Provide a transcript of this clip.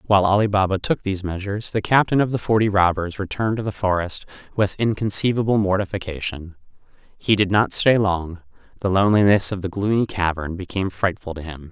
While Ali Baba took these measures, the captain of the 40 robbers returned to the forest with inconceivable mortification. He did not stay long. The loneliness of the gloomy cavern became frightful to him.